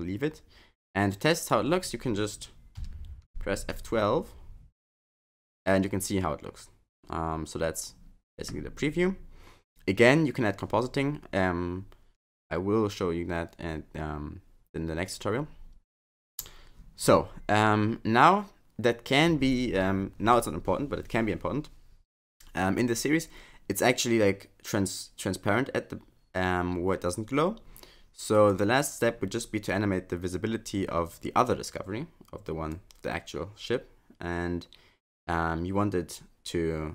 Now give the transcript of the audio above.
leave it. And to test how it looks, you can just press F12 and you can see how it looks. So that's basically the preview. Again, you can add compositing. I will show you that in the next tutorial. So now that can be, now it's not important, but it can be important. In this series, it's actually like transparent at the where it doesn't glow. So the last step would just be to animate the visibility of the other discovery, of the actual ship, and you want it to